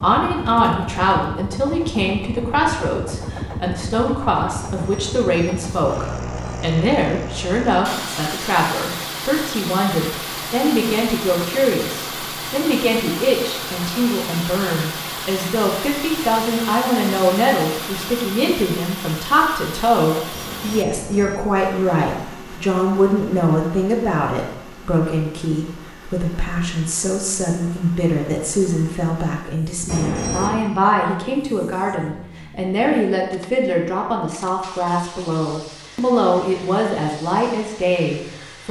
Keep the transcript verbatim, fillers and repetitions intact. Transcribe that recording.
On and on he traveled until he came to the crossroads and the stone cross of which the raven spoke. And there, sure enough, sat the traveler. First he wondered, then he began to grow curious. Then he began to itch and tingle and burn, as though fifty thousand I-want-to-know nettles were sticking into him from top to toe. Yes, you're quite right. John wouldn't know a thing about it, broke in Keith, with a passion so sudden and bitter that Susan fell back in dismay. By and by he came to a garden, and there he let the fiddler drop on the soft grass below. Below it was as light as day,